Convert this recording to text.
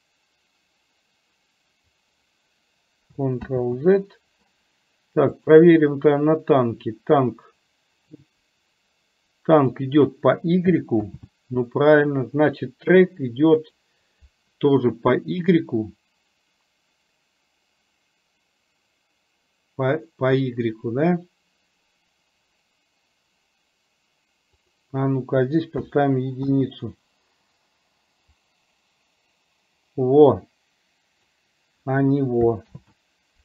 Ctrl-Z. Так, проверим-ка на танке. Танк идет по Y. Ну правильно, значит трек идет тоже по Y. По Y, да? А ну-ка, здесь поставим единицу. Во. А не во.